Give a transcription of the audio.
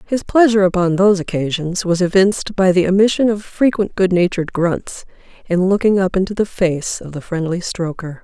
His pleasure upon those occasions was evinced by the emission of frequent good-natured grunts in looking up into the face of the friendly stroker.